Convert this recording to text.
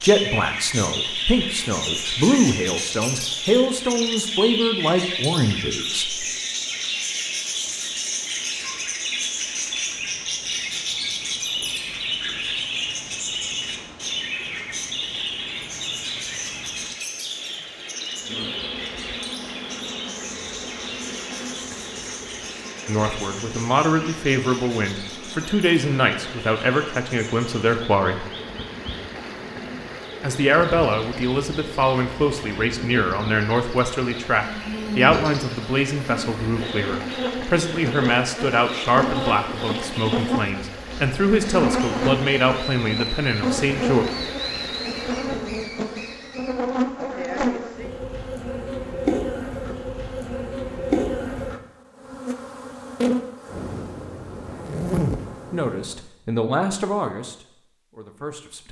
Jet black snow, pink snow, blue hailstones, hailstones flavored like oranges. Northward with a moderately favorable wind for 2 days and nights without ever catching a glimpse of their quarry. As the Arabella with the Elizabeth following closely raced nearer on their northwesterly track, the outlines of the blazing vessel grew clearer. Presently her mast stood out sharp and black above the smoke and flames, and through his telescope Blood made out plainly the pennon of St. George. Noticed in the last of August, or the 1st of September,